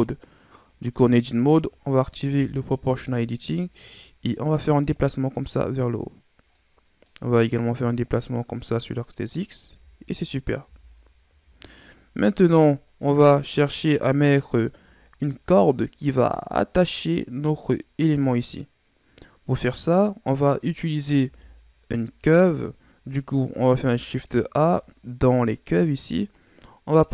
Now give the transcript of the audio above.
Du coup, en Edit Mode, on va activer le Proportional Editing et on va faire un déplacement comme ça vers le haut. On va également faire un déplacement comme ça sur l'axe des X et c'est super. Maintenant, on va chercher à mettre une corde qui va attacher notre élément ici. Pour faire ça, on va utiliser une curve. Du coup, on va faire un Shift A dans les curves ici. On va